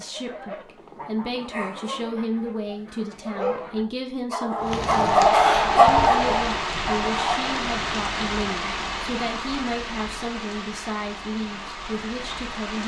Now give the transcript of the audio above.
shipwreck and begged her to show him the way to the town and give him some old clothes in which she had brought linen, so that he might have something besides leaves with which to cover